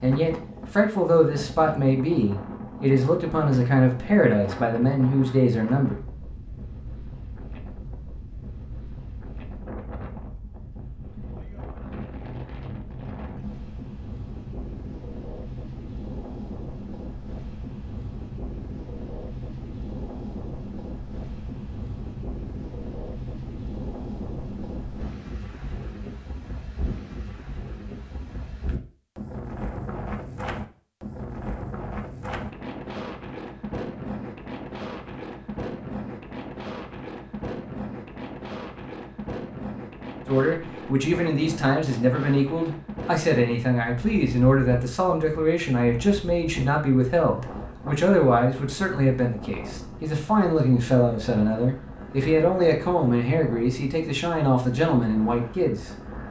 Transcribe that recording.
And yet, frightful though this spot may be, it is looked upon as a kind of paradise by the men whose days are numbered. Order, which even in these times has never been equaled? I said anything I pleased in order that the solemn declaration I have just made should not be withheld, which otherwise would certainly have been the case. He's a fine-looking fellow, said another. If he had only a comb and hair grease, he'd take the shine off the gentlemen in white kids.